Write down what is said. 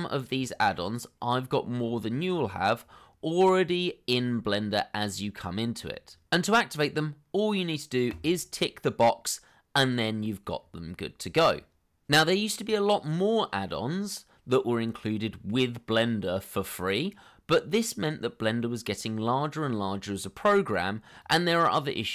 of these add-ons I've got more than you'll have already in Blender as you come into it. And to activate them, all you need to do is tick the box and then you've got them good to go. Now there used to be a lot more add-ons that were included with Blender for free, but this meant that Blender was getting larger and larger as a program, and there are other issues